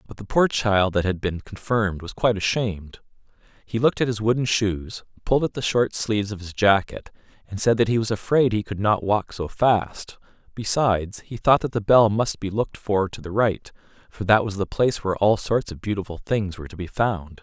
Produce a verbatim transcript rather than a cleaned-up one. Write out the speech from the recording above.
But the poor child that had been confirmed was quite ashamed. He looked at his wooden shoes, pulled at the short sleeves of his jacket, and said that he was afraid he could not walk so fast. Besides, he thought that the bell must be looked for to the right, for that was the place where all sorts of beautiful things were to be found.